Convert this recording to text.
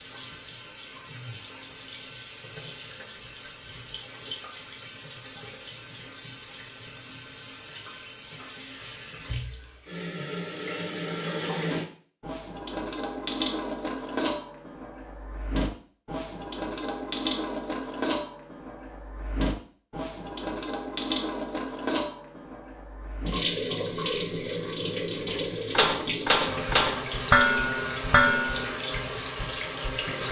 (no speech)